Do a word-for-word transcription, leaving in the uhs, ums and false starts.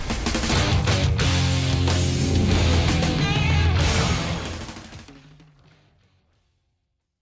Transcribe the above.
(no speech)